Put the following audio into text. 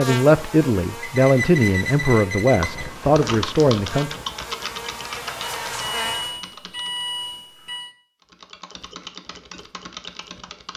Having left Italy, Valentinian, Emperor of the West, thought of restoring the country.